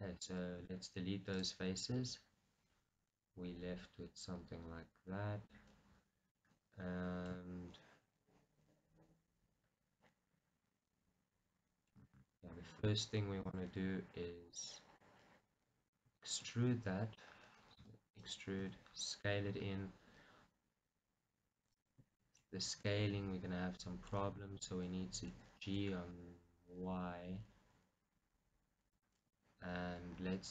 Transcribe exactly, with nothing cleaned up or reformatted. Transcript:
Okay, so let's delete those faces. We left with something like that, and yeah, the first thing we want to do is extrude that. Extrude, scale it in. The scaling, we're going to have some problems, so we need to G on Y, and let's